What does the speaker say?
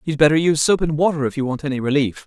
You'd better use soap and water if you want any relief.